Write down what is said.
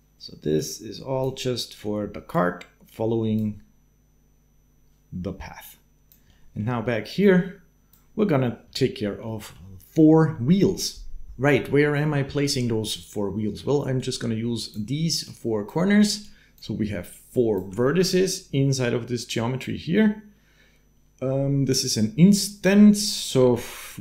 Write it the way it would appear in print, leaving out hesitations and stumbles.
So this is all just for the cart following the path. And now back here, we're gonna take care of 4 wheels. Right, where am I placing those 4 wheels? Well, I'm just gonna use these 4 corners. So we have 4 vertices inside of this geometry here. This is an instance, so